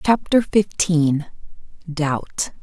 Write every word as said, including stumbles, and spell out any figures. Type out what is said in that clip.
Chapter fifteen. Doubt.